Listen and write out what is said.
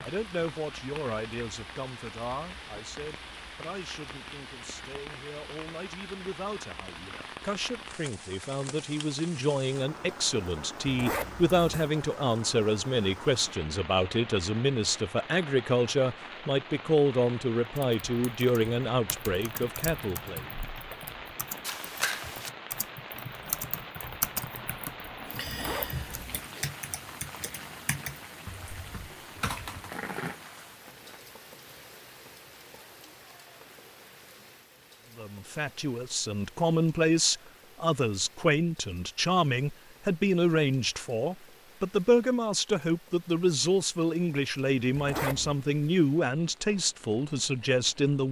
I don't know what your ideas of comfort are, I said, but I shouldn't think of staying here all night even without a hyena. Kashyap frankly found that he was enjoying an excellent tea without having to answer as many questions about it as a Minister for Agriculture might be called on to reply to during an outbreak of cattle plague. Fatuous and commonplace, others quaint and charming, had been arranged for, but the burgomaster hoped that the resourceful English lady might have something new and tasteful to suggest in the